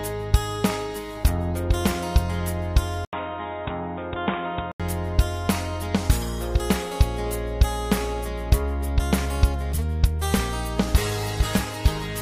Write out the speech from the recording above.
(no speech)